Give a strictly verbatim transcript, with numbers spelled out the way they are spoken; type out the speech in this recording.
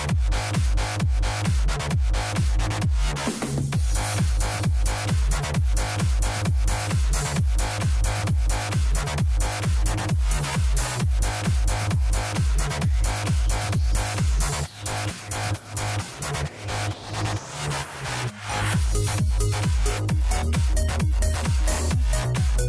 (no speech)